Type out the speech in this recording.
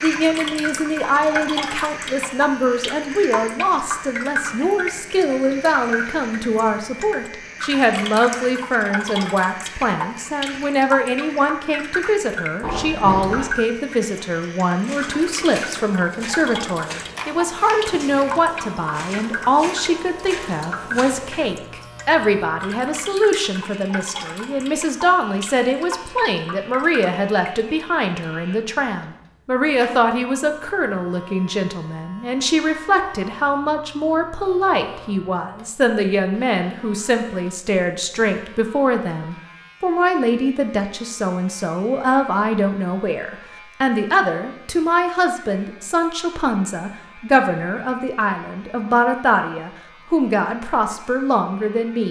The enemies in the island in countless numbers, and we are lost unless your skill and valor come to our support. She had lovely ferns and wax plants, and whenever anyone came to visit her, she always gave the visitor 1 or 2 slips from her conservatory. It was hard to know what to buy, and all she could think of was cake. Everybody had a solution for the mystery, and Mrs. Donnelly said it was plain that Maria had left it behind her in the tram. Maria thought he was a colonel-looking gentleman, and she reflected how much more polite he was than the young men who simply stared straight before them. For my lady the Duchess so-and-so of I don't know where, and the other to my husband Sancho Panza, governor of the island of Barataria, whom God prosper longer than me.